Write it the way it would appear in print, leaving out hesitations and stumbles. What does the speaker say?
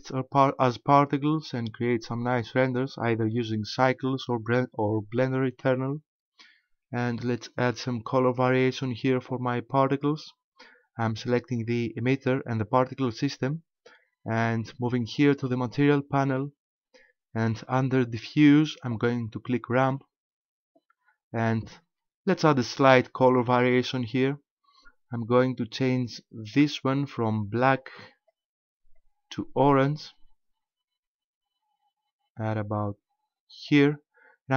as particles and create some nice renders either using Cycles or Blender Eternal. And let's add some color variation here for my particles. I'm selecting the emitter and the particle system and moving here to the material panel, and under diffuse I'm going to click ramp, and let's add a slight color variation here. I'm going to change this one from black to orange at about here, and